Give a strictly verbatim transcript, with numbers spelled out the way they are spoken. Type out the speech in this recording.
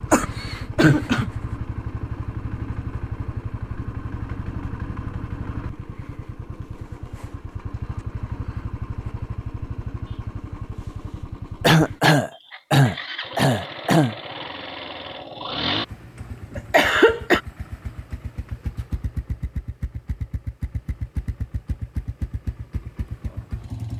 (no speech)